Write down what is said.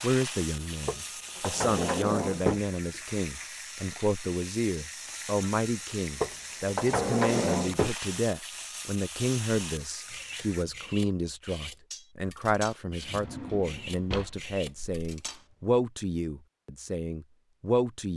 "Where is the young man, the son of yonder magnanimous king?" And quoth the Wazir, "O mighty king, thou didst command him be put to death." When the king heard this, he was clean distraught, and cried out from his heart's core and in most of head, saying, "Woe to you!"